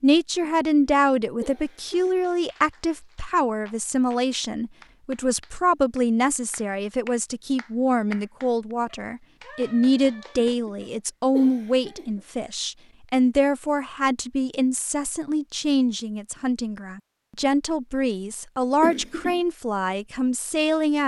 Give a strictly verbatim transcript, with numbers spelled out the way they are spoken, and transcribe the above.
Nature had endowed it with a peculiarly active power of assimilation, which was probably necessary if it was to keep warm in the cold water. It needed daily its own weight in fish, and therefore had to be incessantly changing its hunting ground. Gentle breeze, a large crane fly comes sailing out